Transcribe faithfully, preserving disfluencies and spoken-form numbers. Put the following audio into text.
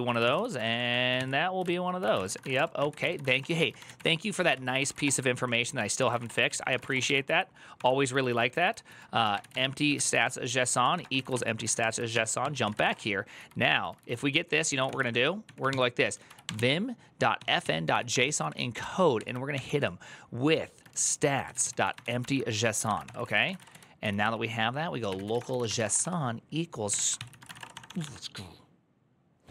one of those, and that will be one of those. Yep, okay, thank you. Hey, thank you for that nice piece of information that I still haven't fixed. I appreciate that. Always really like that. Uh, empty stats Jason equals empty stats Jason. Jump back here. Now, if we get this, you know what we're going to do? We're going to go like this. vim.fn.json encode, and we're going to hit them with stats.empty Jason, okay? And now that we have that, we go local Jason equals...